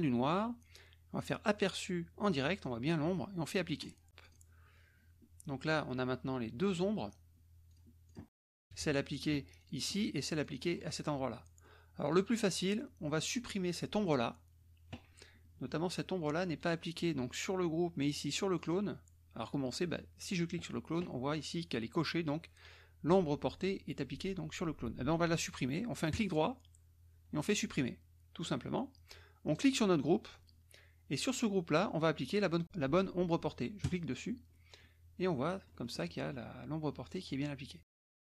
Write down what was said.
du noir, on va faire aperçu en direct, on voit bien l'ombre, et on fait appliquer. Donc là, on a maintenant les deux ombres, celle appliquée ici et celle appliquée à cet endroit-là. Alors le plus facile, on va supprimer cette ombre-là, notamment cette ombre-là n'est pas appliquée donc sur le groupe, mais ici sur le clone. Alors comment on sait? Si je clique sur le clone, on voit ici qu'elle est cochée, donc l'ombre portée est appliquée donc sur le clone. Et bien on va la supprimer, on fait un clic droit, et on fait supprimer, tout simplement. On clique sur notre groupe, et sur ce groupe-là, on va appliquer la bonne ombre portée. Je clique dessus, et on voit comme ça qu'il y a l'ombre portée qui est bien appliquée.